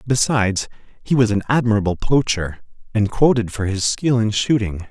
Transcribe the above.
Besides, he was an admirable poacher, and quoted for his skill in shooting.